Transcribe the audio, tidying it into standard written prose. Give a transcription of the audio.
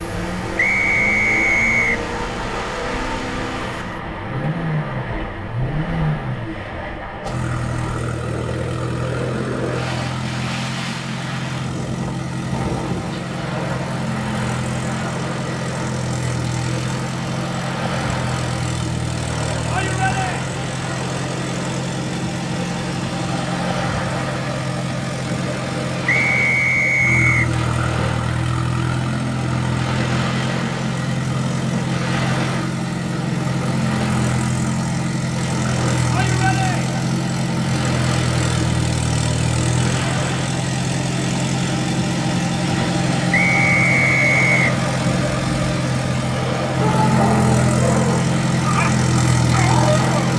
(no speech)